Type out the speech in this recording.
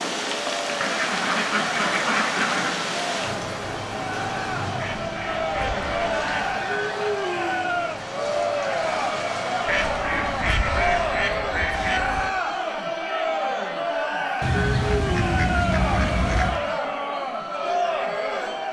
(no speech)